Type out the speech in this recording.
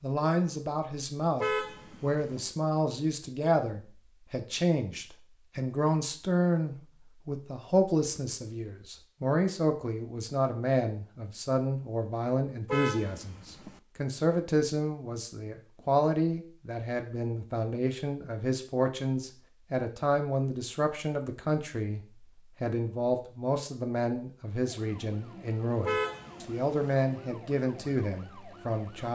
The lines about his mouth, where the smiles used to gather, had changed and grown stern with the hopelessness of years. Maurice Oakley was not a man of sudden or violent enthusiasms. Conservatism was the quality that had been the foundation of his fortunes at a time when the disruption of the country had involved most of the men of his region in ruin. The elder men had given to him, from childhood